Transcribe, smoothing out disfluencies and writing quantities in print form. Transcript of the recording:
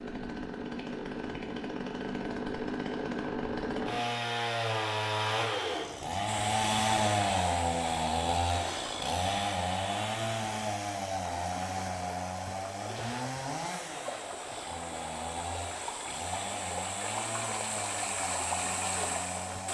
(no speech)